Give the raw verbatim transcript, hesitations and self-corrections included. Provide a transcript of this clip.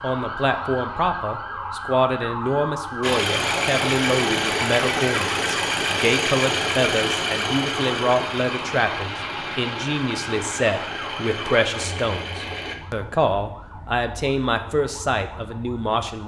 On the platform proper squatted an enormous warrior, heavily loaded with metal ornaments, gay-colored feathers, and beautifully wrought leather trappings, ingeniously set with precious stones. On her call, I obtained my first sight of a new Martian